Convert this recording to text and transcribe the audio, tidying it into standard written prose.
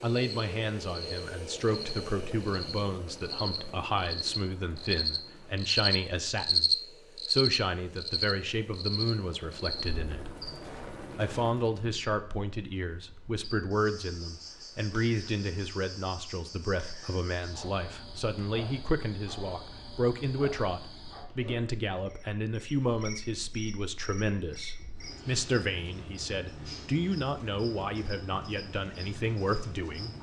I laid my hands on him and stroked the protuberant bones that humped a hide smooth and thin, and shiny as satin, so shiny that the very shape of the moon was reflected in it. I fondled his sharp-pointed ears, whispered words in them, and breathed into his red nostrils the breath of a man's life. Suddenly he quickened his walk, broke into a trot, began to gallop, and in a few moments his speed was tremendous. "Mr. Vane," he said, "do you not know why you have not yet done anything worth doing?